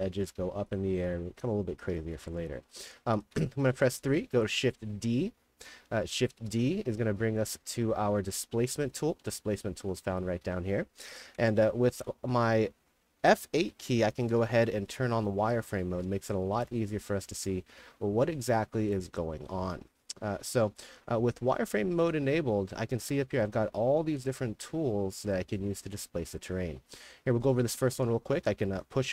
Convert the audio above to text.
edges go up in the air and become a little bit crazier for later. I'm going to press 3, go to Shift D. Shift D is going to bring us to our displacement tool. Displacement tool is found right down here. And with my F8 key, I can go ahead and turn on the wireframe mode. It makes it a lot easier for us to see, well, what exactly is going on. So with wireframe mode enabled, I can see up here I've got all these different tools that I can use to displace the terrain. Here, we'll go over this first one real quick. I can push